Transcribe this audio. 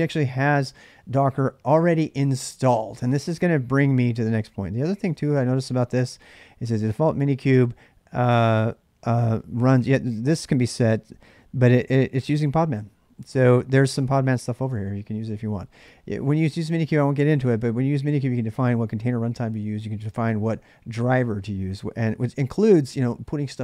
actually has Docker already installed. And this is going to bring me to the next point. The other thing too I noticed about this is the default Minikube runs, this can be set, but it's using Podman. So there's some Podman stuff over here. You can use it if you want. When you use Minikube, I won't get into it, but when you use Minikube, you can define what container runtime to use. You can define what driver to use, and which includes, you know, putting stuff